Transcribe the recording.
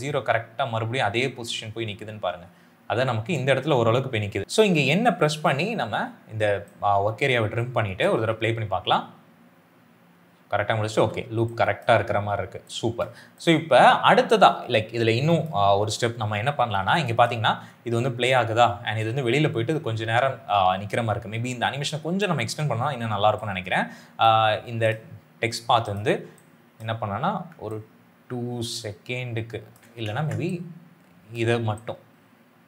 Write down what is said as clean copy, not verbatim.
0 கரெக்டாக மறுபடியும் அதே பொசிஷன் போய் நிற்குதுன்னு பாருங்கள். அதை நமக்கு இந்த இடத்துல ஓரளவுக்கு போய் நிற்குது. ஸோ இங்கே என்ன ப்ரெஸ் பண்ணி நம்ம இந்த ஒர்க் ஏரியாவை ட்ரிம் பண்ணிவிட்டு ஒரு தடவை ப்ளே பண்ணி பார்க்கலாம். கரெக்டாக முடிச்சுட்டு ஓகே லூப் கரெக்டாக இருக்கிற மாதிரி இருக்குது. சூப்பர். ஸோ இப்போ அடுத்ததாக லைக் இதில் இன்னும் ஒரு ஸ்டெப் நம்ம என்ன பண்ணலான்னா, இங்கே பார்த்தீங்கன்னா இது வந்து ப்ளே ஆகுதா அண்ட் இது வந்து வெளியில் போயிட்டு இது கொஞ்சம் நேரம் நிற்கிற மாதிரி இருக்குது. மேபி இந்த அனிமேஷனை கொஞ்சம் நம்ம எக்ஸ்டெண்ட் பண்ணால் இன்னும் நல்லாயிருக்கும்னு நினைக்கிறேன். இந்த டெக்ஸ்ட் பாத் வந்து என்ன பண்ணான்னா ஒரு 2 செகண்டுக்கு இல்லைனா மேபி இதை மட்டும்